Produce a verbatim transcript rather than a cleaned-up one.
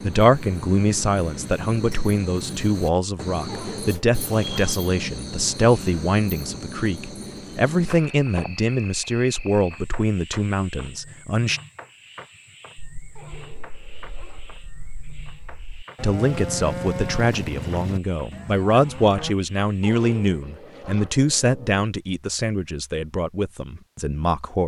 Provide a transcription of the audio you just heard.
The dark and gloomy silence that hung between those two walls of rock, the death-like desolation, the stealthy windings of the creek, everything in that dim and mysterious world between the two mountains, unsh- to link itself with the tragedy of long ago. By Rod's watch, it was now nearly noon, and the two sat down to eat the sandwiches they had brought with them in mock horror.